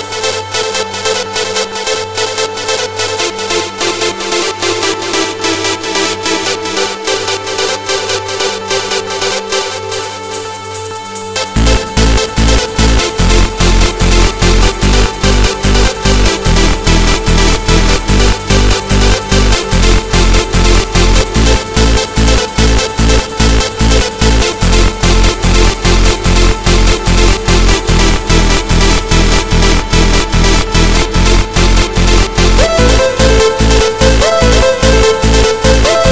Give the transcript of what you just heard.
(no speech)